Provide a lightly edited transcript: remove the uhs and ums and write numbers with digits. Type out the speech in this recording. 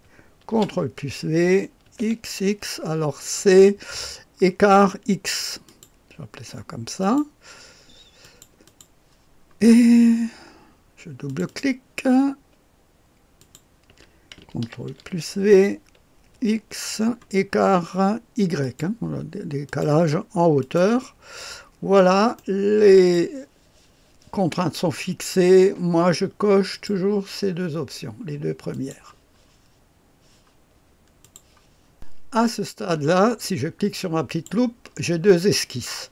CTRL plus V, XX, alors c'est écart X. Je vais appeler ça comme ça. Et je double-clique. CTRL plus V, X, écart Y. Voilà, décalage en hauteur. Voilà, les contraintes sont fixées. Moi, je coche toujours ces deux options, les deux premières. À ce stade-là, si je clique sur ma petite loupe, j'ai deux esquisses.